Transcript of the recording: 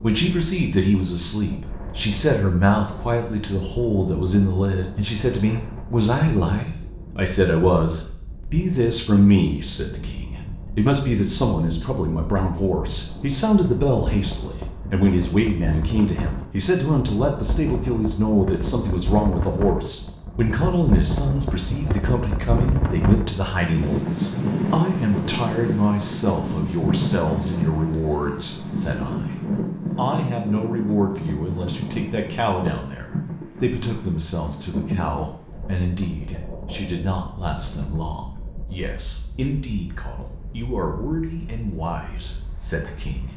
When she perceived that he was asleep, she set her mouth quietly to the hole that was in the lid, and she said to me, "Was I alive?" I said I was. "Be this from me," said the king. "It must be that someone is troubling my brown horse." He sounded the bell hastily, and when his waiting man came to him, he said to him to let the stable gillies know that something was wrong with the horse. When Conall and his sons perceived the company coming, they went to the hiding holes. "I am tired myself of yourselves and your rewards," said I have no reward for you unless you take that cow down there." They betook themselves to the cow, and indeed, she did not last them long. "Yes, indeed, Conall, you are wordy and wise," said the king.